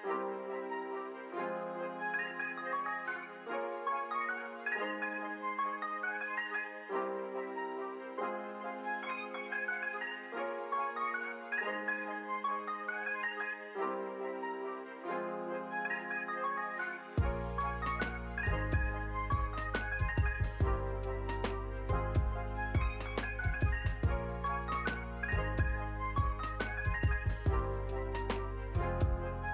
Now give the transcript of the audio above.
(no speech)